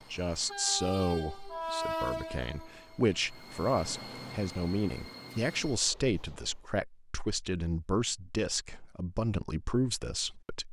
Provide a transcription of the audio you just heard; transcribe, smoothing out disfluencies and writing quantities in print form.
Just so, said Barbicane, which, for us, has no meaning. The actual state of this cracked, twisted, and burst disc abundantly proves this. But